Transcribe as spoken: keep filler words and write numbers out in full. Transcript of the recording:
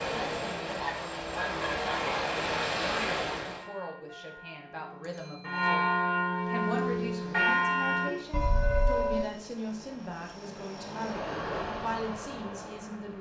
Quarreled with Chopin about the rhythm of the music. Can one reduce women to notation? He told me that Senor Sinbad was going to marry her, while it seems he is in the